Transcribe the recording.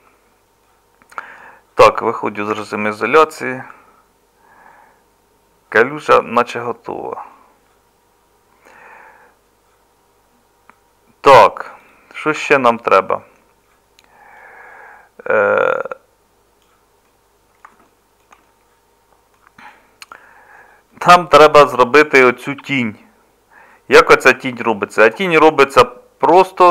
Так, виходжу з режиму ізоляції. Калюжа наче готова. Так, що ще нам треба? Нам треба зробити оцю тінь. Як оця тінь робиться? А тінь робиться просто